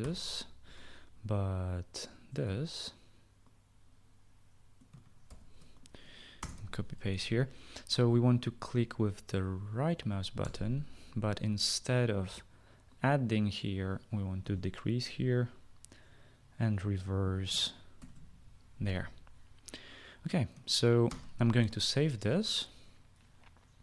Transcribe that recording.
this, but this, copy paste here. So we want to click with the right mouse button, but instead of adding here, we want to decrease here and reverse there. Okay, so I'm going to save this.